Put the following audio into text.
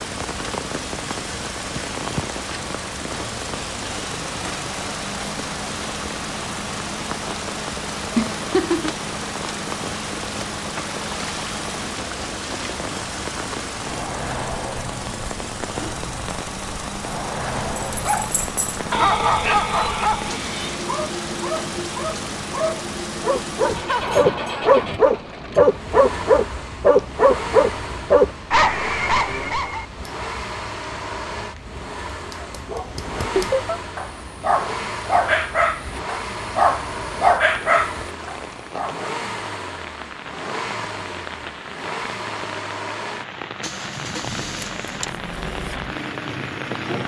(no speech)